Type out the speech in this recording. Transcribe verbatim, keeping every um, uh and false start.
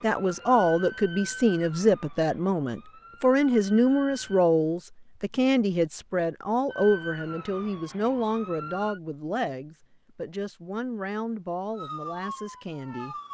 That was all that could be seen of Zip at that moment, for in his numerous rolls, the candy had spread all over him until he was no longer a dog with legs, but just one round ball of molasses candy.